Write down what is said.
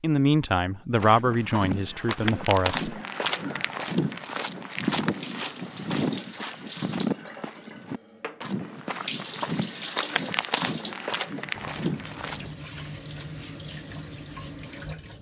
In the meantime, the robber rejoined his troop in the forest.